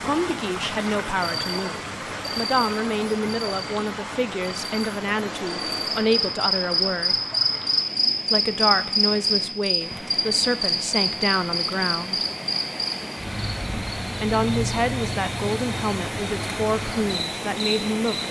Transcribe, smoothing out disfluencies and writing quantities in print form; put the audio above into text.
Comme de Guiche had no power to move. Madame remained in the middle of one of the figures and of an attitude, unable to utter a word. Like a dark, noiseless wave, the serpent sank down on the ground. And on his head was that golden helmet with its 4 plumes that made him look